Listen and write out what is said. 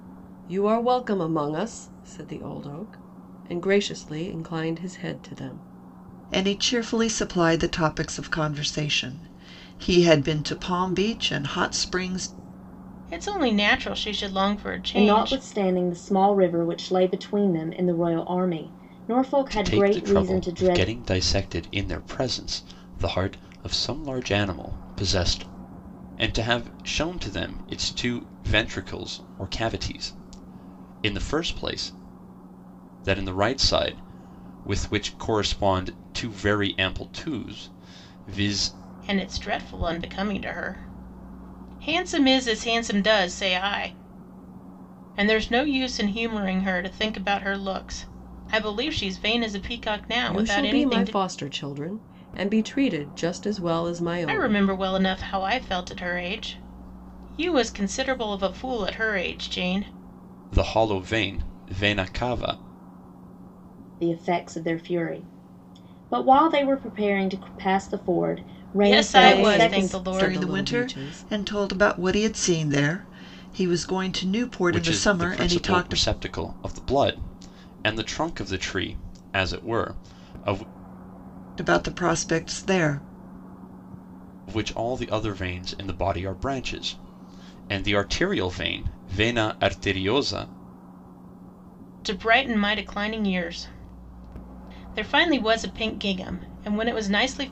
"You are welcome among us," said the Old Oak, and graciously inclined his head to them. And he cheerfully supplied the topics of conversation. He had been to Palm Beach and Hot Springs. It's only natural she should long for a change. And notwithstanding the small river which lay between them and the Royal Army, Norfolk had great reason to dread getting dissected in their presence the heart of some large animal possessed, and to have shown to them its 2 ventricles or cavities. In the first place, that in the right side, with which correspond 2 very ample tubes, viz. And it's dreadful unbecoming to her. Handsome is as handsome does, say I. And there's no use in humouring her to think about her looks. I believe she's vain as a peacock now, without anything to... You shall be my foster children, and be treated just as well as my own. I remember well enough how I felt at her age. You was considerable of a fool at her age, Jane. The hollow vein, vena cava. The effects of their fury. But while they were preparing to pass the ford, rain yes, I was, thank the Lord, during the winter, and told about what he had seen there. He was going to Newport in the summer, and he talked the receptacle of the blood, and the trunk of the tree, as it were, about the prospects there, of which all the other veins in the body are branches, and the arterial vein, vena arteriosa, to brighten my declining years. There finally was a pink gingham, and when it was nicely